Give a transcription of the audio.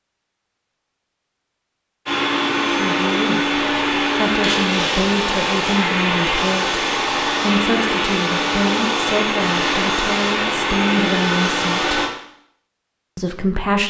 Preparation was bathed her aching brain and throat, and substituted a thin silk wrap for the toilet-stained linen seat. Of compassion